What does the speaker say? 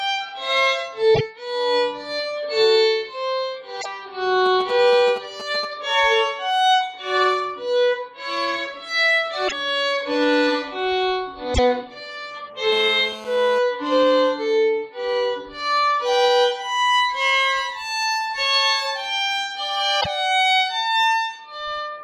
(no speech)